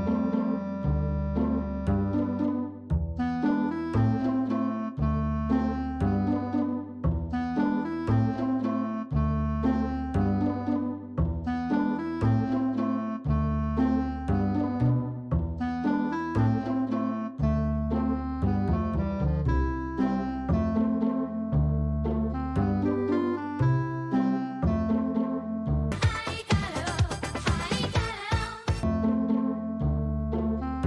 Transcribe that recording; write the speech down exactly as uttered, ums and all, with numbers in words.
(no speech)